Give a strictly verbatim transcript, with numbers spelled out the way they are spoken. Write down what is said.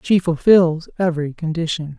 She fulfills every condition.